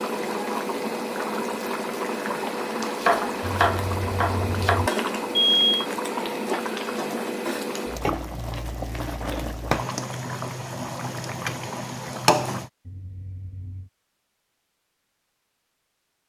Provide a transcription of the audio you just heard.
(no speech)